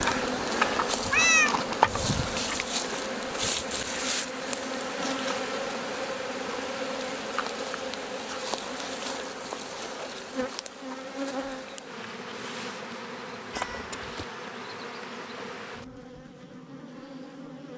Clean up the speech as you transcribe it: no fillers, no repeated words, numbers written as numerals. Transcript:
(no speech)